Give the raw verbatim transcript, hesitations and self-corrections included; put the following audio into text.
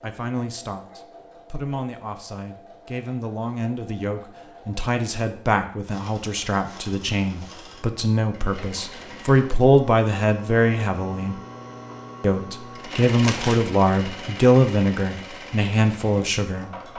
I finally stopped, put him on the offside, gave him the long end of the yoke, and tied his head back with a halter strap to the chain, but to no purpose, for he pulled by the head very heavily. Yoked, gave him a quart of lard, a gill of vinegar, and a handful of sugar.